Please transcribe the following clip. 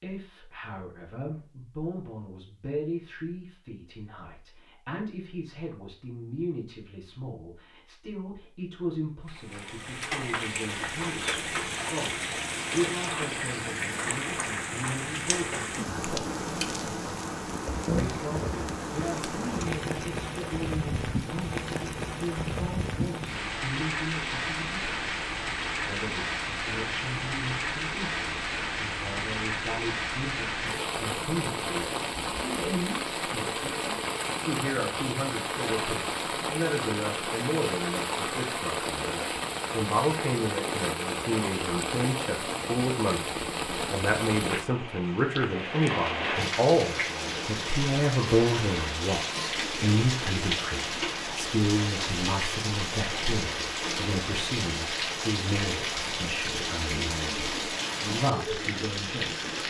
If, however, Bonbon was barely 3 feet in height, and if his head was diminutively small, still it was impossible to control the very Here are 200 square and that is enough, and more than enough for this property. When Bottle came in at him, the teenager returned chest full of money, and that made the simpleton richer than anybody in all. But Pierre Bonbon was, in his pedantry, skilled at the mastering of that purity, when pursuing his mere mission and humanity. But he was